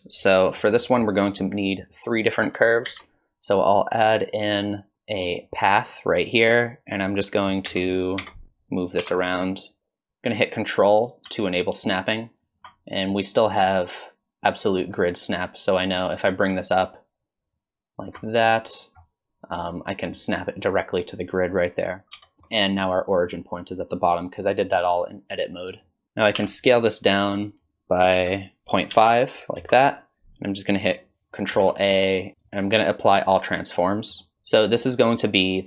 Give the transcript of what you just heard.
So for this one, we're going to need 3 different curves. So I'll add in a path right here, and I'm just going to move this around. I'm going to hit Control to enable snapping, and we still have absolute grid snap. So I know if I bring this up like that, I can snap it directly to the grid right there. And now our origin point is at the bottom because I did that all in edit mode. Now I can scale this down by 0.5 like that. I'm just going to hit Control A, and I'm going to apply all transforms. So this is going to be